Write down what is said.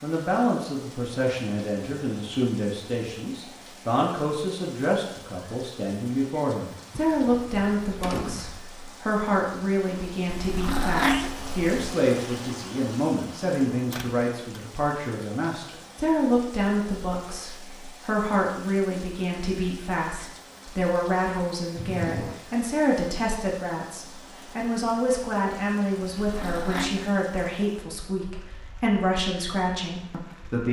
When the balance of the procession had entered and assumed their stations, Don Cosus addressed the couple standing before him. Sarah looked down at the books. Her heart really began to beat fast. Here, slaves were busy in a moment, setting things to rights for the departure of their master. Sarah looked down at the books. Her heart really began to beat fast. There were rat holes in the garret, and Sarah detested rats, and was always glad Emily was with her when she heard their hateful squeak and rush and scratching.